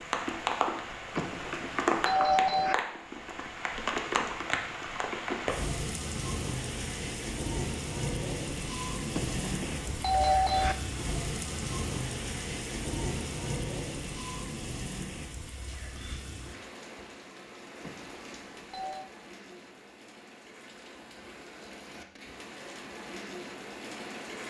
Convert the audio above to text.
(no speech)